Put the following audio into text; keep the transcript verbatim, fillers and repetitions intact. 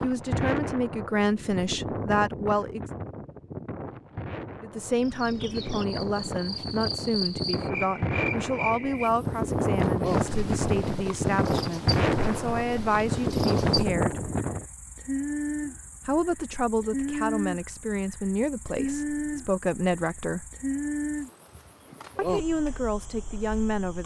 He was determined to make a grand finish that, while ex at the same time give the pony a lesson not soon to be forgotten. We shall all be well cross-examined as to the state of the establishment, and so I advise you to be prepared. How about the trouble that the cattlemen experience when near the place? Spoke up Ned Rector. Why can't you and the girls take the young men over